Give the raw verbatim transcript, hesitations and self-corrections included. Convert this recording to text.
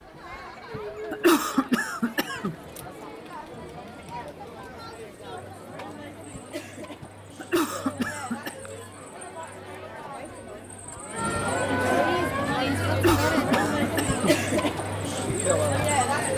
(no speech)